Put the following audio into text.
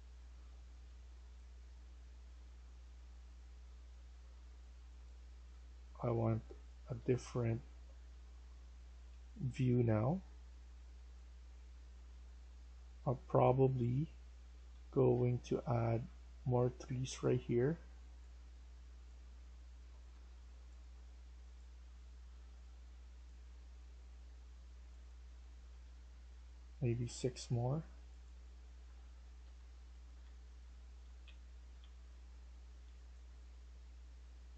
I want a different view now. I'm probably going to add more trees right here. Maybe 6 more.